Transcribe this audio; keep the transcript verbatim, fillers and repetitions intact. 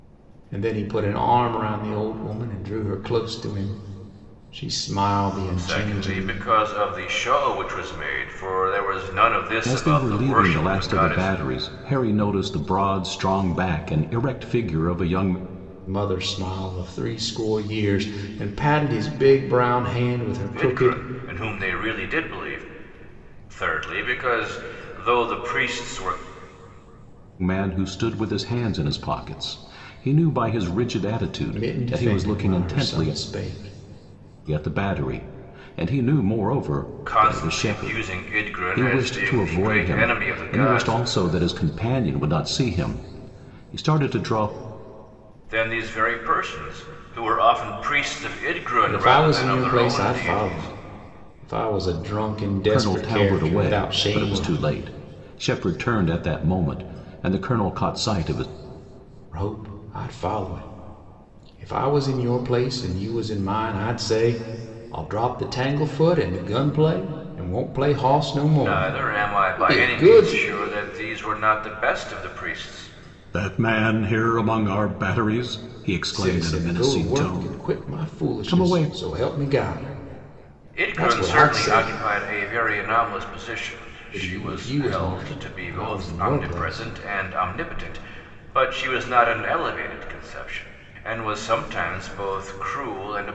And then he put an arm around the old woman and drew her close to him. She smiled the unchanging. Secondly, because of the show which was made, for there was none of this As about they were the leaving the last of the batteries, Harry noticed the broad, strong back and erect figure of a young mother smiled of three score years and patted his big brown hand with her crooked, in whom they really did believe. Thirdly, because though the priests were a man who stood with his hands in his pockets, he knew by his rigid attitude that he was looking intently at spake. at the battery, and he knew, moreover, that it was Shepard. He wished to avoid him, and he wished also that his companion would not see him. He started to draw. Then these very persons, who were often priests of Idgrun, if I was in your place, I'd follow. If I was a drunken, desperate character away, without shame, but it was too late. Shepard turned at that moment, and the colonel caught sight of his rope. I'd follow it. If I was in your place and you was in mine, I'd say, I'll drop the tanglefoot and the gunplay and won't play hoss no more. Neither am I by any means sure that these were not the best of the priests. That man here among our batteries, he exclaimed in a menacing tone. Quit my foolishness. Come away. So help me God. Idgrun certainly occupied a very anomalous position. She was held to be both omnipresent and omnipotent, but she was not an elevated conception, and was sometimes both cruel and